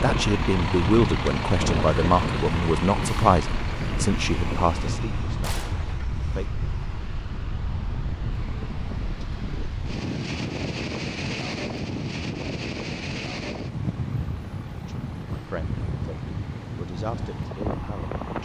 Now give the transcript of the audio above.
That she had been bewildered when questioned by the market woman was not surprising, since she had passed a sleepless night. My friend, your disaster is irreparable.